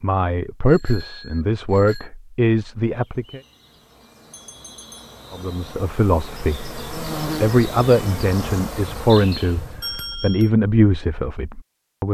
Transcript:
My purpose in this work is the application of problems of philosophy. Every other intention is foreign to and even abusive of it.